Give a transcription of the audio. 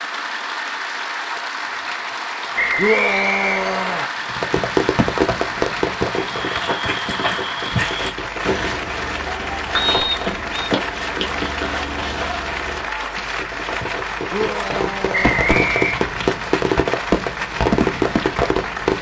(no speech)